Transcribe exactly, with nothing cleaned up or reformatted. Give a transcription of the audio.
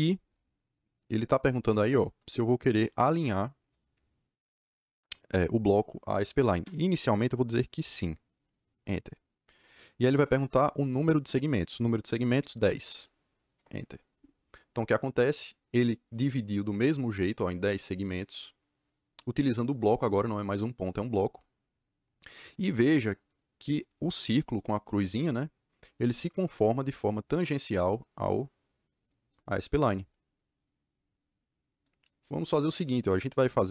E ele está perguntando aí, ó, se eu vou querer alinhar é, o bloco à spline. Inicialmente eu vou dizer que sim. Enter. E aí ele vai perguntar o número de segmentos. O número de segmentos, dez. Enter. Então o que acontece? Ele dividiu do mesmo jeito, ó, em dez segmentos, utilizando o bloco, agora não é mais um ponto, é um bloco. E veja que o círculo com a cruzinha, né, ele se conforma de forma tangencial ao à spline. Vamos fazer o seguinte, ó, a gente vai fazer